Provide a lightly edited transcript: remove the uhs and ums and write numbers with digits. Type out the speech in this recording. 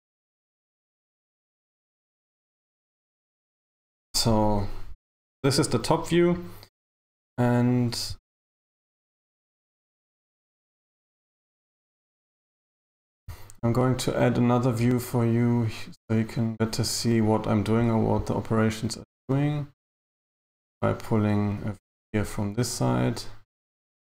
So this is the top view, and I'm going to add another view for you so you can better see what I'm doing or what the operations are doing by pulling a view here from this side.